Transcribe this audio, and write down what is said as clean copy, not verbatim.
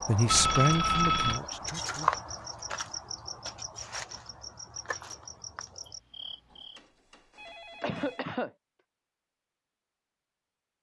Then he sprang from the couch.